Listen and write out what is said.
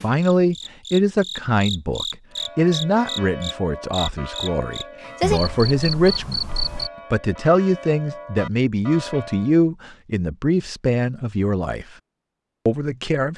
Finally, it is a kind book. It is not written for its author's glory, nor for his enrichment, but to tell you things that may be useful to you in the brief span of your life. Over the Caravan